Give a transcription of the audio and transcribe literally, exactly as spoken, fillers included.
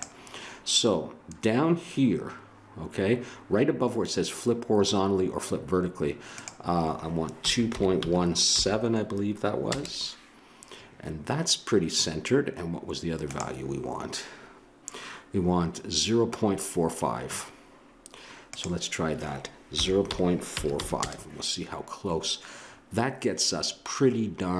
So down here, okay, right above where it says flip horizontally or flip vertically, uh, I want two point one seven, I believe that was. And that's pretty centered. And what was the other value we want? We want zero point four five. So let's try that, zero point four five. We'll see how close. That gets us pretty darn